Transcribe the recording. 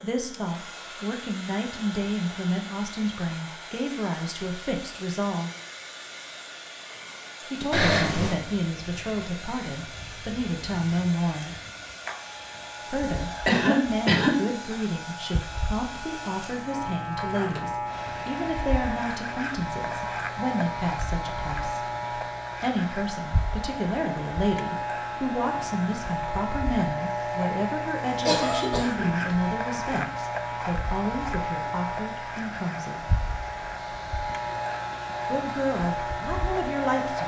This thought, working night and day in Clement Austin's brain, gave rise to a fixed resolve. He told his mother that he and his betrothed had parted, but he would tell no more. Further, a young man of good breeding should promptly offer his hand to ladies, even if they are not acquaintances, when they pass such a place. Any person, particularly a lady, who walks in this improper manner, whatever her education may be in other respects, will always appear awkward and clumsy. "Good girl, not one of your likes,